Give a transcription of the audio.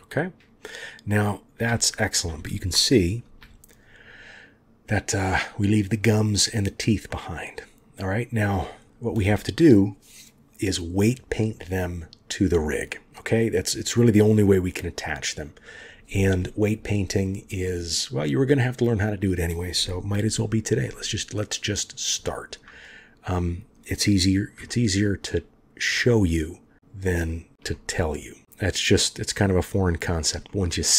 Okay, now that's excellent, but you can see that we leave the gums and the teeth behind. All right, now what we have to do is weight paint them to the rig. Okay, it's really the only way we can attach them. And weight painting is, well, you were going to have to learn how to do it anyway, so might as well be today. Let's just start. It's easier to show you than to tell you. It's kind of a foreign concept. Once you